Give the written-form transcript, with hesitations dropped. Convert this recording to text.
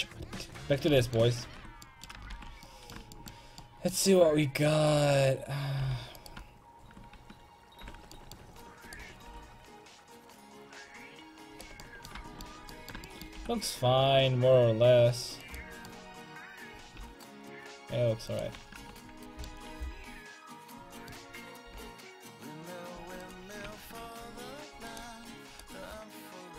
Back to this, boys. Let's see what we got. Looks fine, more or less. Yeah, it looks alright.